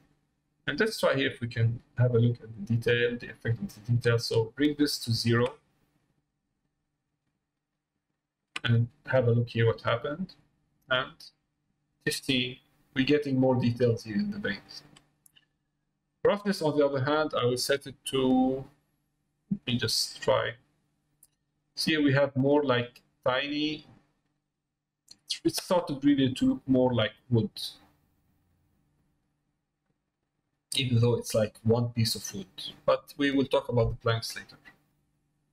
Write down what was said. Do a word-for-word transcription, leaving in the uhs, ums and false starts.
And let's try here if we can have a look at the detail, the effect of the detail. So bring this to zero. And have a look here what happened. And fifteen, we're getting more details here in the veins. Roughness, on the other hand, I will set it to, let me just try. See, here we have more like tiny, it started really to look more like wood. Even though it's like one piece of wood. But we will talk about the planks later.